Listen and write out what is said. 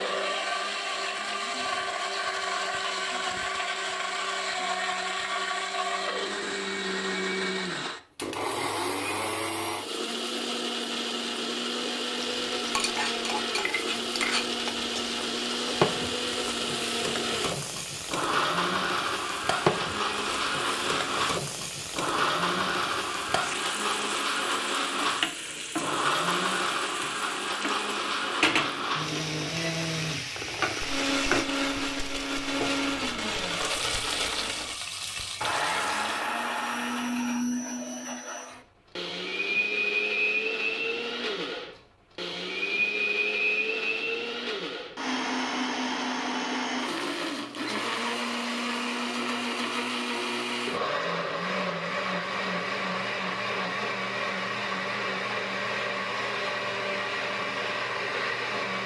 (no speech)